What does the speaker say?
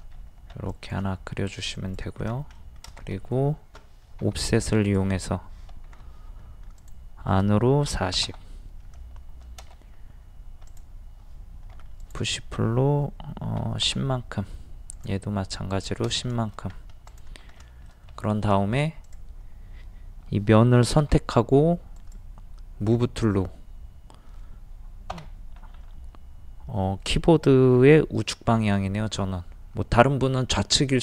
이렇게 하나 그려주시면 되고요. 그리고 옵셋을 이용해서 안으로 40, 푸시풀로 10만큼, 얘도 마찬가지로 10만큼. 그런 다음에 이 면을 선택하고 무브 툴로 키보드의 우측 방향이네요. 저는 뭐 다른 분은 좌측일